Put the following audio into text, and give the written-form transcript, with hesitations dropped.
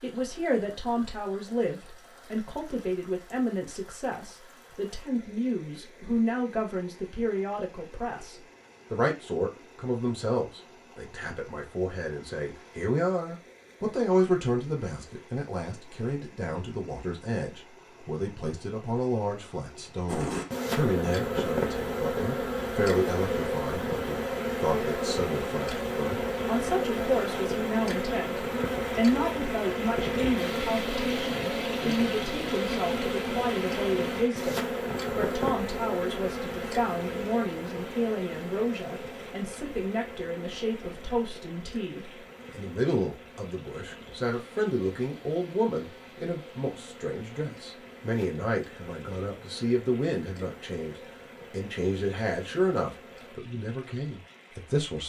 It was here that Tom Towers lived, and cultivated with eminent success the 10th Muse, who now governs the periodical press. The right sort come of themselves. They tap at my forehead and say, "Here we are." But they always returned to the basket, and at last carried it down to the water's edge, where they placed it upon a large flat stone. Turning neck, fairly electrified, thought it suddenly flashed. On such a course was he now intent, and not without much danger and complication, did he betake himself to the quiet abode of wisdom, where Tom Towers was to be found mornings inhaling ambrosia and sipping nectar in the shape of toast and tea. In the middle of the bush sat a friendly-looking old woman in a most strange dress. Many a night have I gone up to see if the wind had not changed, and changed it had, sure enough, but you never came. If this were